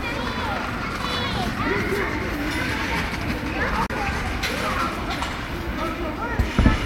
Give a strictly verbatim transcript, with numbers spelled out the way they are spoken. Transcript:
(no speech)